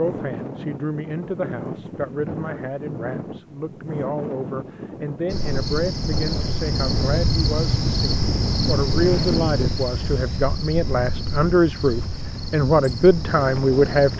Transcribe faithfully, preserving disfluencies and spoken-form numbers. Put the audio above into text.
Both hands he drew me into the house, got rid of my hat and wraps, looked me all over, and then in a breath began to say how glad he was to see me, what a real delight it was to have got me at last under his roof, and what a good time we would have